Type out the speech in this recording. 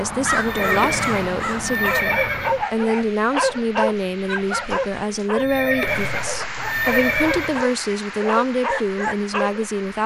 As this editor lost my note and signature, and then denounced me by name in the newspaper as a literary doofus, having printed the verses with the nom de plume in his magazine without